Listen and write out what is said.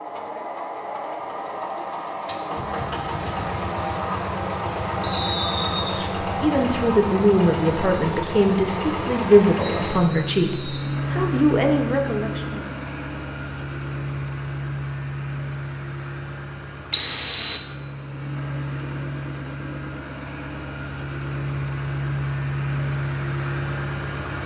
Even through the gloom of the apartment became distinctly visible upon her cheek. Have you any recollection?